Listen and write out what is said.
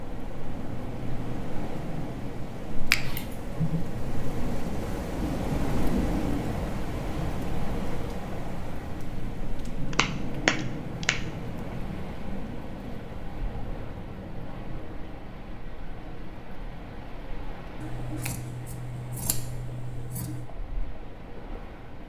(no speech)